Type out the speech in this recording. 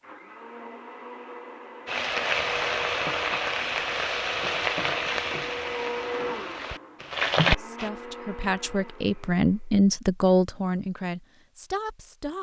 Stuffed her patchwork apron into the gold horn and cried, "Stop, stop!"